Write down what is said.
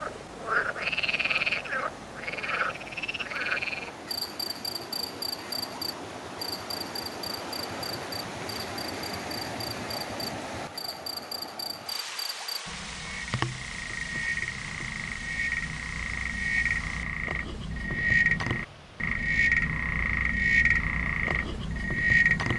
(no speech)